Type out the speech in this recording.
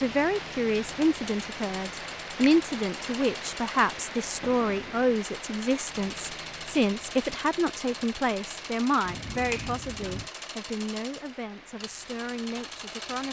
A very curious incident occurred, an incident to which perhaps this story owes its existence, since if it had not taken place there might very possibly have been no events of a stirring nature to chronicle.